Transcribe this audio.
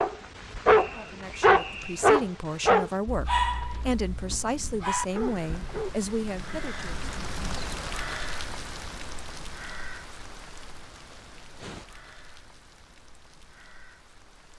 connection with the preceding portion of our work, and in precisely the same way as we have hitherto.